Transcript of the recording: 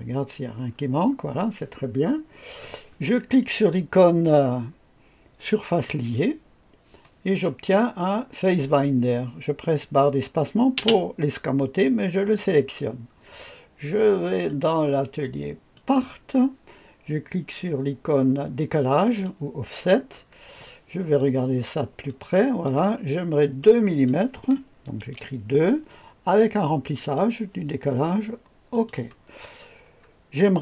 Regarde s'il n'y a rien qui manque, voilà, c'est très bien. Je clique sur l'icône surface liée et j'obtiens un face binder. Je presse barre d'espacement pour l'escamoter, mais je le sélectionne. Je vais dans l'atelier Part, je clique sur l'icône décalage ou offset. Je vais regarder ça de plus près, voilà, j'aimerais 2 mm, donc j'écris 2, avec un remplissage du décalage, OK. J'aimerais